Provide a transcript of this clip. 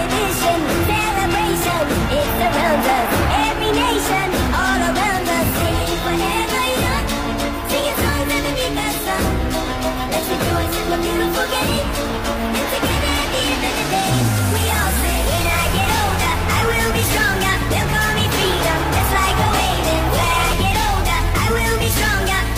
(no speech)